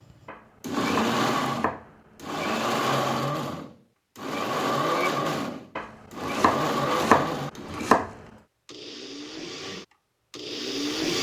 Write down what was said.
(no speech)